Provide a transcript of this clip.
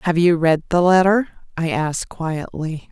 "Have you read the letter?" I asked quietly.